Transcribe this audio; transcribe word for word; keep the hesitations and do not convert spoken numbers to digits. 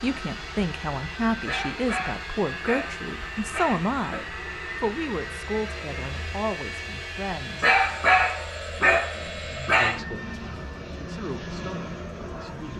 You can't think how unhappy she is about poor Gertrude, and so am I, for we were at school together and have always been friends. That's good. Considerable story. Sweet